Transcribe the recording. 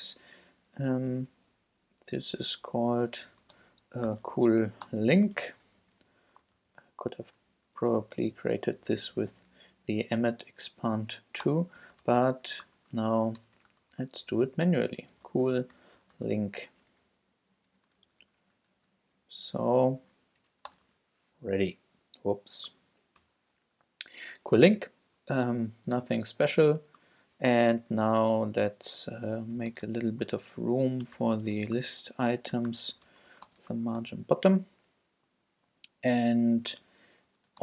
This is called a cool link. I could have probably created this with the Emmet expand too, but now let's do it manually. Cool link. So ready. Whoops. Cool link. Nothing special. And now let's make a little bit of room for the list items with a margin bottom. And